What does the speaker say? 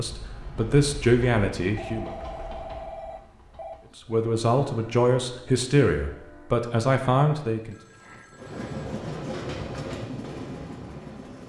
but this joviality human. Were the result of a joyous hysteria, but as I found, they continued.